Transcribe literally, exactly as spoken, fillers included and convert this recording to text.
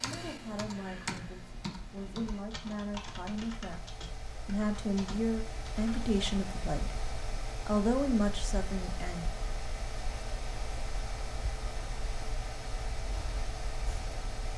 was in like manner caught in a trap, and had to endure amputation of the leg, although in much suffering and agony.